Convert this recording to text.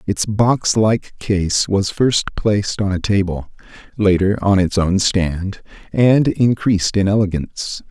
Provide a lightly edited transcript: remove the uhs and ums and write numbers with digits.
Its box-like case was first placed on a table, later on its own stand, and increased in elegance.